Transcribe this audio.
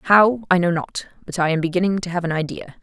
How, I know not, but I am beginning to have an idea.